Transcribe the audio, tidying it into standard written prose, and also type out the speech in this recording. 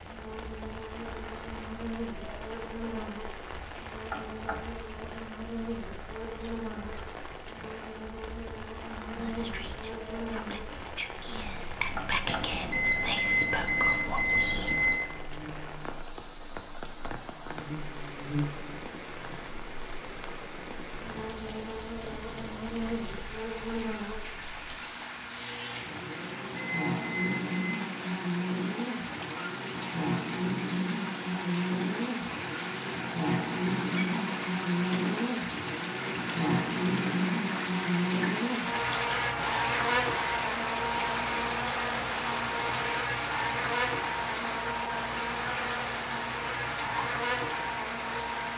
On the street, from lips to ears and back again, they spoke of what